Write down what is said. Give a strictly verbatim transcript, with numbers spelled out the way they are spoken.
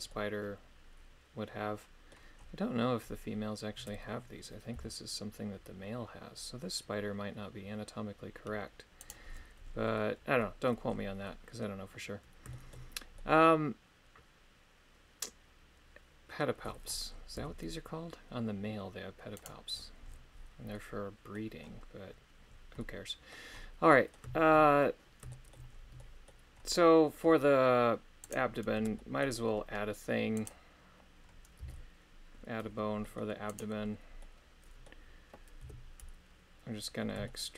spider would have. I don't know if the females actually have these. I think this is something that the male has. So this spider might not be anatomically correct. But I don't know. Don't quote me on that because I don't know for sure. Um, pedipalps. Is that what these are called? On the male, they have pedipalps. And they're for breeding, but who cares? All right. Uh, so for the abdomen, might as well add a thing. Add a bone for the abdomen. I'm just going to extrude